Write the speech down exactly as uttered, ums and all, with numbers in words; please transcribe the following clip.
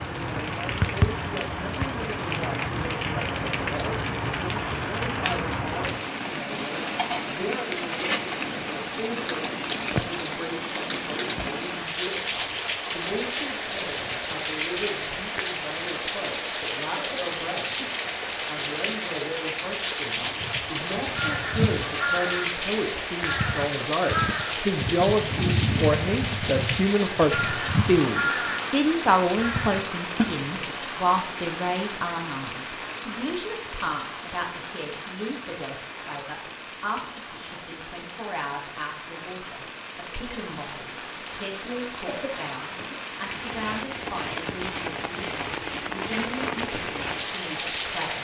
His jealousy or hate that human hearts stings. Things are all cloaked in skin, whilst their rays are unarmed. The usual part about the head lose the delicate flavour after within twenty-four hours after the water. A pigeon bottle, carefully corked out, and surrounded by a blue resembling